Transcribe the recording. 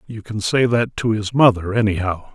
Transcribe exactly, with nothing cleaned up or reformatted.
You can say that to his mother, anyhow.